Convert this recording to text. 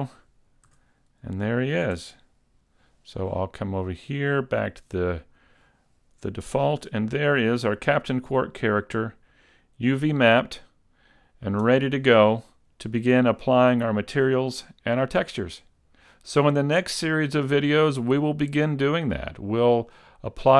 And there he is. So I'll come over here, back to the default, and there is our Captain Quark character, UV mapped and ready to go to begin applying our materials and our textures. So in the next series of videos, we will begin doing that. We'll apply